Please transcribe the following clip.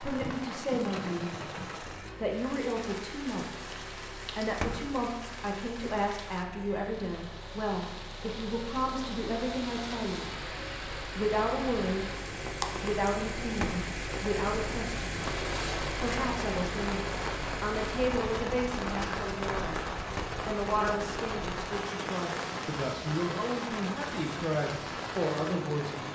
permitted to say, Monique, that you were ill for 2 months, and that for 2 months I came to ask after you every day. Well, if you will promise to do everything I tell you, without a word, without an opinion, without a question, perhaps I will say yes." On the table was a basin half full of water, and the water was stained with streaks of blood. "The dust you were always unhappy," cried four other voices.